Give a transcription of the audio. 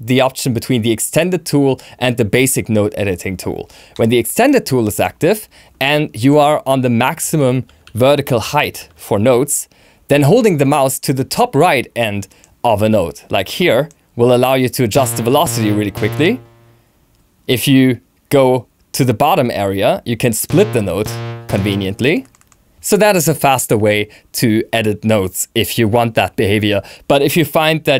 the option between the extended tool and the basic node editing tool. When the extended tool is active and you are on the maximum vertical height for nodes, then holding the mouse to the top right end of a node, like here, will allow you to adjust the velocity really quickly. If you go to the bottom area, you can split the node conveniently. So that is a faster way to edit nodes if you want that behavior. But if you find that